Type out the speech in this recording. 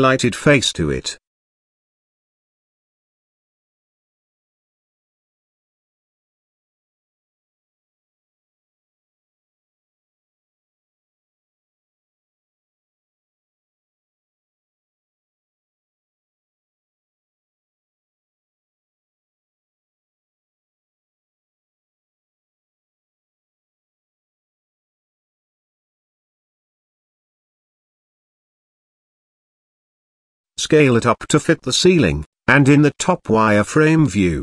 lighted face to it. Scale it up to fit the ceiling, and in the top wireframe view,